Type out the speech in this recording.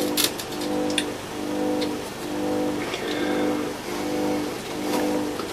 (no speech)